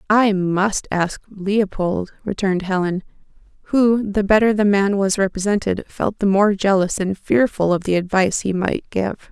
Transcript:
"I must ask Leopold," returned Helen, who, the better the man was represented, felt the more jealous and fearful of the advice he might give.